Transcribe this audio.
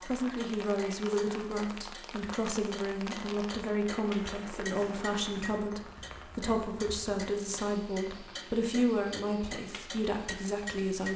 Presently he rose with a little grunt, and crossing the room, unlocked a very commonplace and old-fashioned cupboard, the top of which served as a sideboard. But if you were at my place, you'd act exactly as I